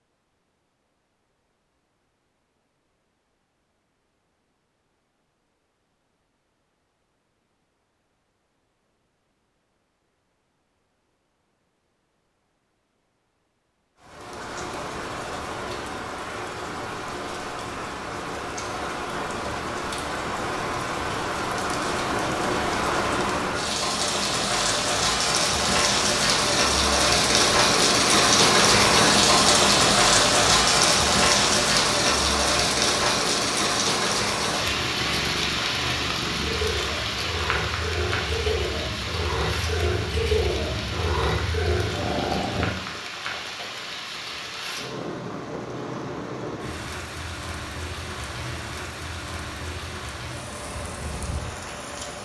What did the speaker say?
(no speech)